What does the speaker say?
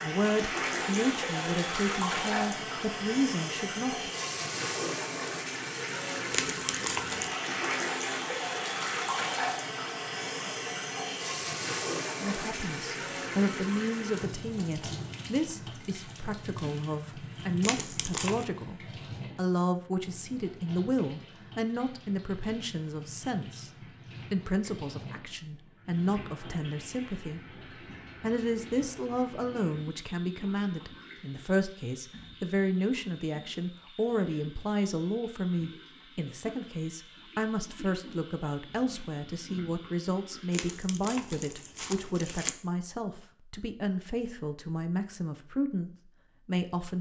In a word, nature would have taken care that reason should not. And of happiness, and of the means of attaining it. This is practical love, and not pathological. A love which is seated in the will, and not in the propensions of sense, in principles of action, and not of tender sympathy. And it is this love alone which can be commanded. In the first case, the very notion of the action already implies a law for me. In the second case, I must first look about elsewhere to see what results may be combined with it which would affect myself. To be unfaithful to my maxim of prudence may often